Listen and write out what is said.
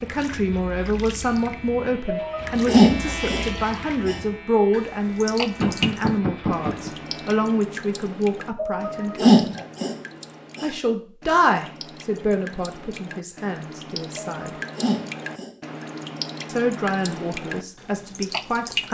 The country, moreover, was somewhat more open, and was intersected by hundreds of broad and well-beaten animal paths, along which we could walk upright and comfortably. "I shall die," said Bonaparte, putting his hands to his side. So dry and waterless as to be quite